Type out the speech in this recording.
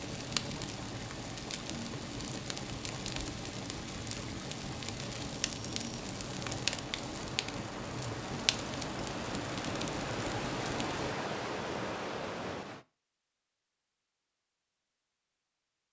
(no speech)